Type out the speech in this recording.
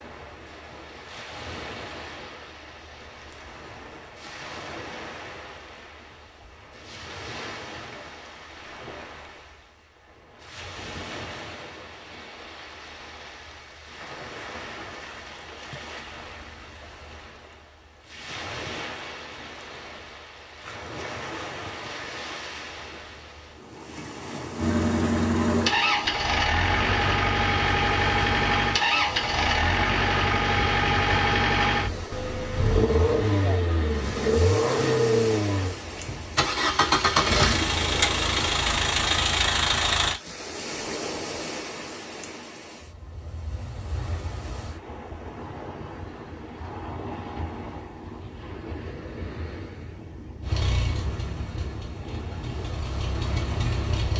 (no speech)